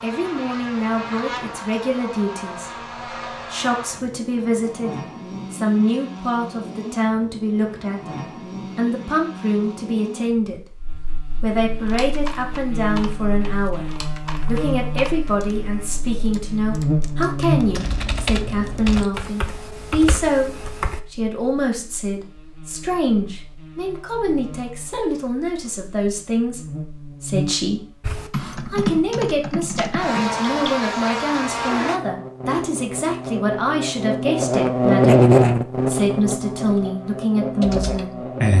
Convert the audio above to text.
Every morning now broke its regular duties. Shops were to be visited, some new part of the town to be looked at, and the pump room to be attended, where they paraded up and down for an hour, looking at everybody and speaking to no one. "How can you," said Catherine, laughing, "be so," she had almost said, "strange. Men commonly take so little notice of those things," said she. "I can never get Mr. Allen to know one of my gowns from another." "That is exactly what I should have guessed at, madam," said Mr. Tilney, looking at the muslin.